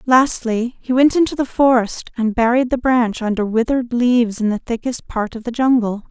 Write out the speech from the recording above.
Lastly, he went into the forest and buried the branch under withered leaves in the thickest part of the jungle.